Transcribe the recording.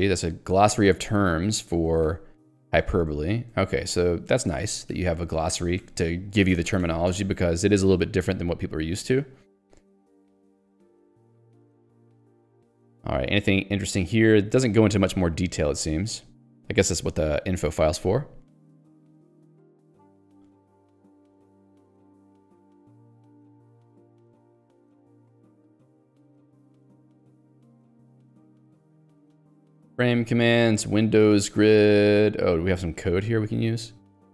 That's a glossary of terms for hyperbole. Okay, so that's nice that you have a glossary to give you the terminology, because it is a little bit different than what people are used to. All right, anything interesting here? It doesn't go into much more detail, it seems. I guess that's what the info file's for. Frame commands, Windows grid. Oh, do we have some code here we can use?